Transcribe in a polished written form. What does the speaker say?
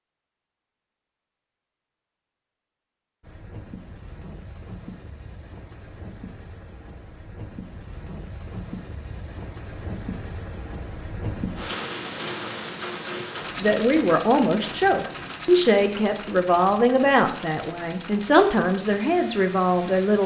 that we were almost choked. The shade kept revolving about that way, and sometimes their heads revolved a little